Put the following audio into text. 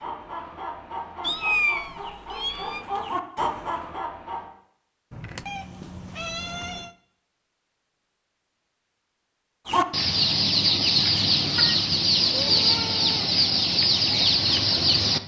(no speech)